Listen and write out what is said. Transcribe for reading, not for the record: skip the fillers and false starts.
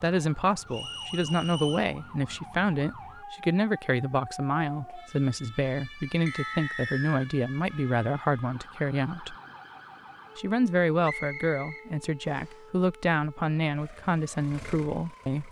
That is impossible. She does not know the way, and if she found it, she could never carry the box a mile, said Mrs. Bear, beginning to think that her new idea might be rather a hard one to carry out. She runs very well for a girl, answered Jack, who looked down upon Nan with condescending approval.